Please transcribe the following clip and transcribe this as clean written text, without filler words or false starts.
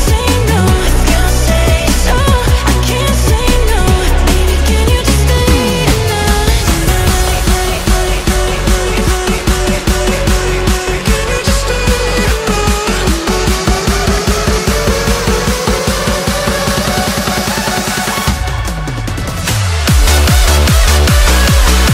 (no speech)